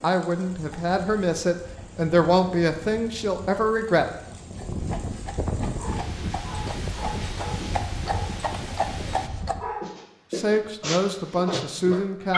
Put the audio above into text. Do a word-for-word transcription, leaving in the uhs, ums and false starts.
I wouldn't have had her miss it, and there won't be a thing she'll ever regret. Sakes knows the bunch of soothing cats.